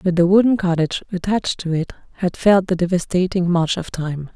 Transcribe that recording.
but the wooden cottage attached to it had felt the devastating march of time.